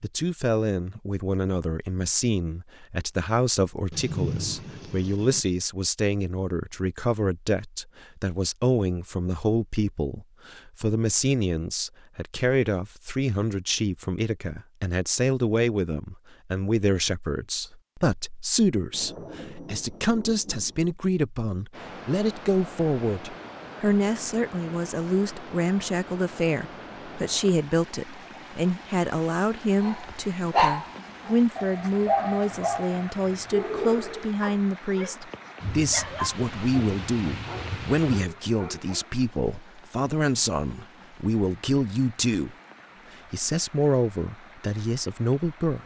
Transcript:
The two fell in with one another in Messene at the house of Orticulus, where Ulysses was staying in order to recover a debt that was owing from the whole people. For the Messenians had carried off 300 sheep from Ithaca, and had sailed away with them, and with their shepherds. But, suitors, as the contest has been agreed upon, let it go forward. Her nest certainly was a loose, ramshackled affair, but she had built it, and had allowed him to help her. Winfried moved noiselessly until he stood close behind the priest. This is what we will do. When we have killed these people, father and son, we will kill you too. He says moreover that he is of noble birth,